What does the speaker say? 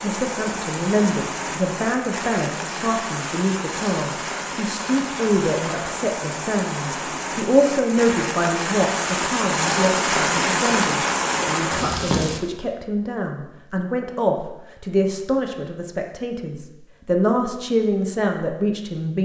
Mr. Hampton remembered that a bag of ballast was halting beneath the car. He stooped over and upset the sand. He also noted by his watch the car had lost part of its engine, and he cut the rope which kept him down, and went off, to the astonishment of the spectators. The last cheering sound that reached him